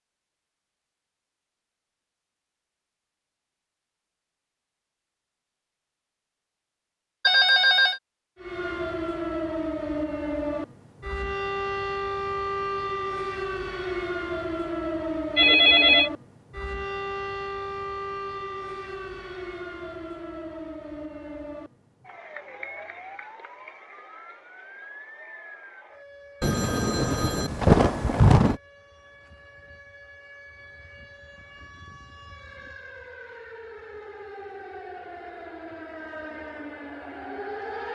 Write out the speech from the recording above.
(no speech)